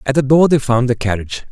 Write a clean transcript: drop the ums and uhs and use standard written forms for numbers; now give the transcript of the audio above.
At the door they found the carriage.